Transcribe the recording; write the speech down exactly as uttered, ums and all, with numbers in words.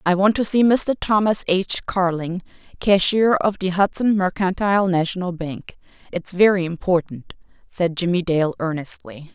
I want to see Mister Thomas H. Carling, cashier of the Hudson Mercantile National Bank. It's very important," said Jimmie Dale earnestly.